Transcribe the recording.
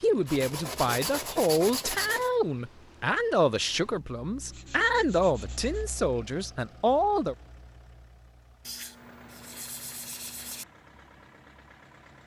he would be able to buy the whole town. And all the sugar plums, and all the tin soldiers, and all the...